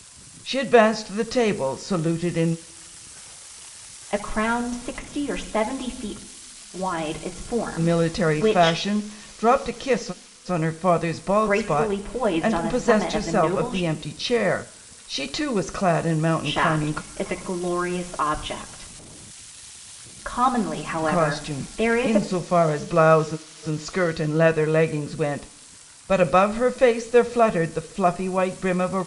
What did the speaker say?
She advanced to the table, saluted in a crown 60 or 70 feet wide is formed, military fashion, dropped a kiss on her father's bald spot, and possessed herself of the empty chair. She too was clad in mountain climbing. It's a glorious object. Commonly, however, costume, there is insofar as blouse and skirt and leather leggings went, but above her face there fluttered the fluffy white brim of a